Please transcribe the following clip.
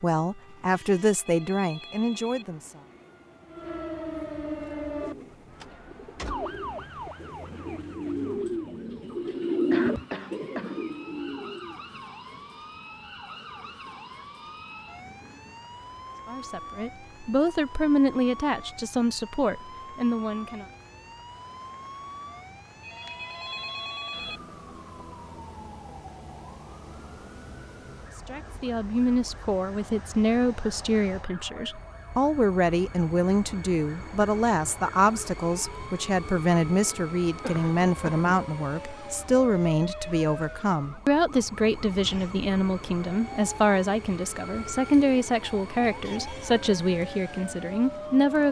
Well, after this they drank and enjoyed themselves. Are separate. Both are permanently attached to some support, and the one cannot. Extracts the albuminous core with its narrow posterior pincers. All were ready and willing to do, but alas, the obstacles which had prevented Mr. Reed getting men for the mountain work still remained to be overcome. Throughout this great division of the animal kingdom, as far as I can discover, secondary sexual characters, such as we are here considering, never